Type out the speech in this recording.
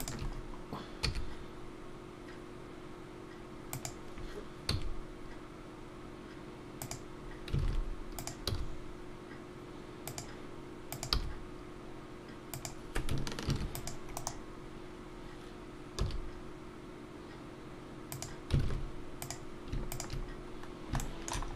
(no speech)